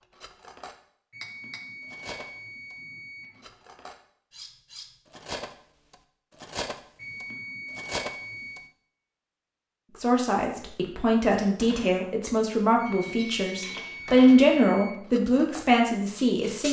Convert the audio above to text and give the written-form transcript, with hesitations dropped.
Exorcised, it point out in detail its most remarkable features, but in general, the blue expanse of the sea is